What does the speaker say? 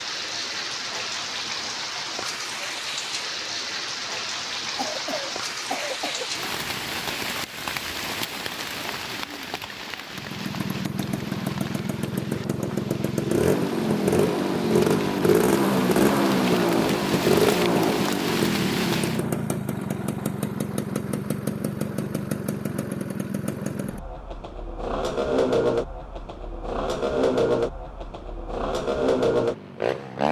(no speech)